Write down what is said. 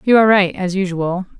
You are right, as usual.